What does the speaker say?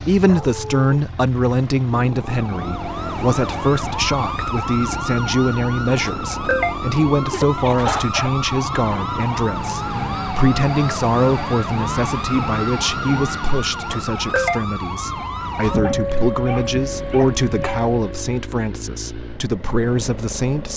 Even the stern, unrelenting mind of Henry was at first shocked with these sanguinary measures, and he went so far as to change his garb and dress, pretending sorrow for the necessity by which he was pushed to such extremities, either to pilgrimages or to the cowl of St. Francis, to the prayers of the saints,